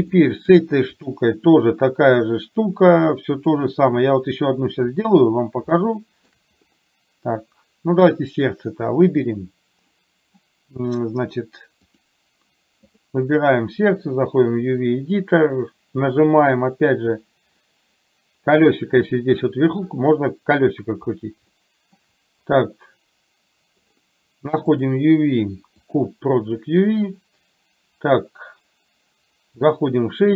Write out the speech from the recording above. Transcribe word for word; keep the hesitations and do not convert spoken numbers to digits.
Теперь с этой штукой тоже такая же штука. Все то же самое. Я вот еще одну сейчас сделаю, вам покажу. Так, ну давайте сердце-то выберем. Значит, выбираем сердце, заходим в ю ви Editor, нажимаем опять же колесико, если здесь вот вверху, можно колесико крутить. Так, находим ю ви, Cube Project ю ви. Так, заходим в шейдер.